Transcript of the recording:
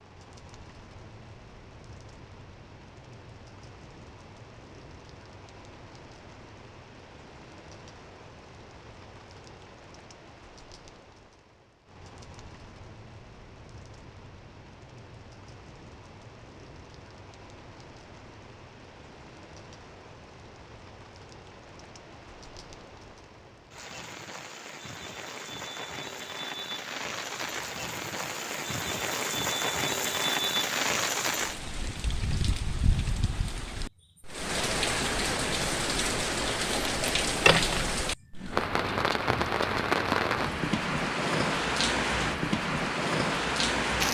(no speech)